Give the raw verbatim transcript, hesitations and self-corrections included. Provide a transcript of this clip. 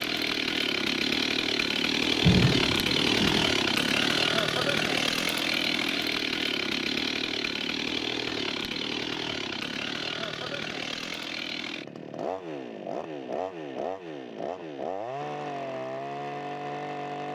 (no speech)